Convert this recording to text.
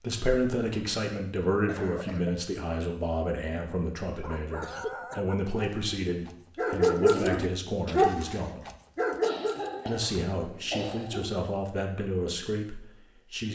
This parenthetic excitement diverted for a few minutes the eyes of Bob and Ann from the trumpet major, and when the play proceeded, Henry went back to his corner. He was gone. Let's see how she fleets herself off that bit of a scrape. She's